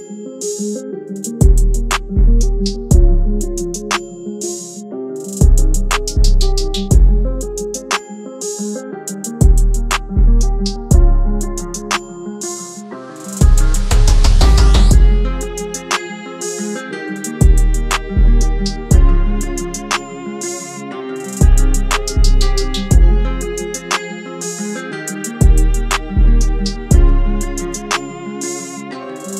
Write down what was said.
(no speech)